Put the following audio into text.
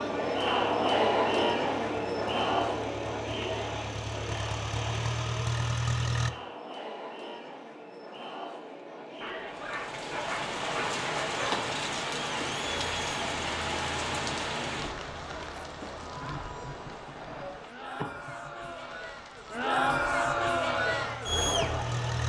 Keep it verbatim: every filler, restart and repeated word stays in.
(no speech)